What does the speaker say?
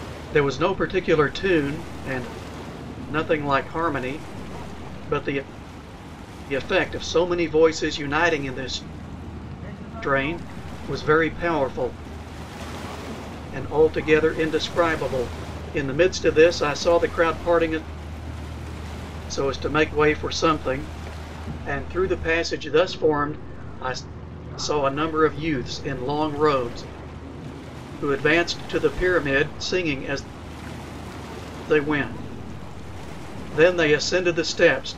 There was no particular tune and nothing like harmony, but the effect of so many voices uniting in this strain was very powerful and altogether indescribable. In the midst of this, I saw the crowd parting so as to make way for something, and through the passage thus formed, I saw a number of youths in long robes who advanced to the pyramid singing as they went. Then they ascended the steps